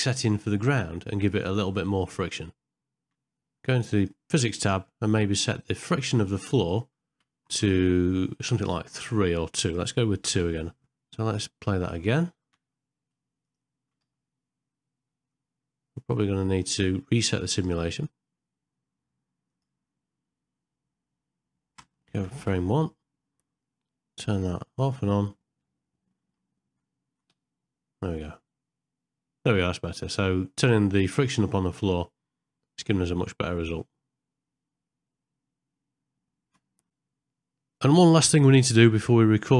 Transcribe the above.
setting for the ground and give it a little bit more friction. Go into the physics tab and maybe set the friction of the floor to something like 3 or 2. Let's go with 2 again. So let's play that again. We're probably going to need to reset the simulation. Go to frame 1. Turn that off and on. There we go. There we go, that's better. So turning the friction up on the floor, it's giving us a much better result. And one last thing we need to do before we record